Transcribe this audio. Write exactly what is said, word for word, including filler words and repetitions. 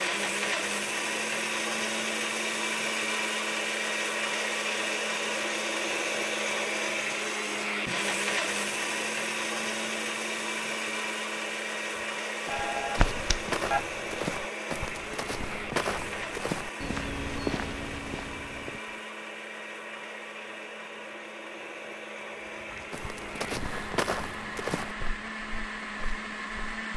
(no speech)